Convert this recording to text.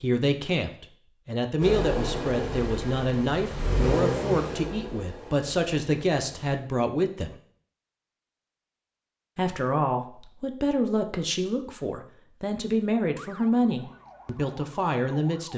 Here they camped, and at the meal that was spread there was not a knife nor a fork to eat with but such as the guests had brought with them. After all, what better luck could she look for than to be married for her money? Built a fire in the midst